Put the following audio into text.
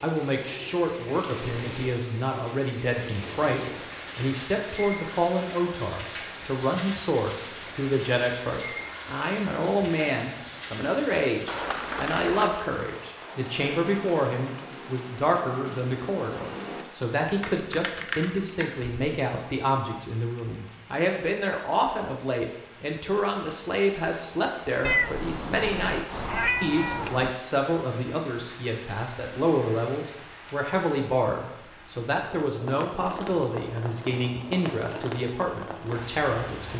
I will make short work of him if he is not already dead from fright." And he stepped toward the fallen O-Tar to run his sword through the Jedik's heart. "I am an old man of another age, and I love courage." The chamber before him was darker than the corridor, so that he could just indistinctly make out the objects in the room. "I have been there often of late, and Turan the slave has slept there for these many nights." These, like several of the others he had passed at lower levels, were heavily barred, so that there was no possibility of his gaining ingress to the apartment where Terra was confined.